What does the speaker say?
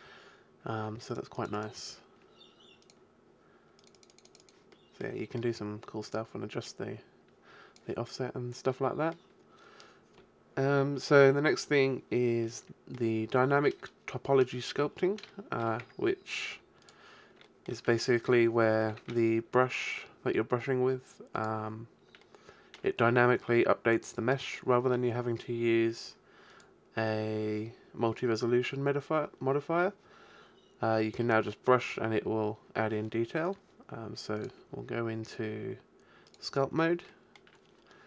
So that's quite nice. So yeah, you can do some cool stuff and adjust the offset and stuff like that. So the next thing is the dynamic topology sculpting, which is basically where the brush that you're brushing with, it dynamically updates the mesh rather than you having to use a multi-resolution modifier. You can now just brush and it will add in detail. So we'll go into sculpt mode,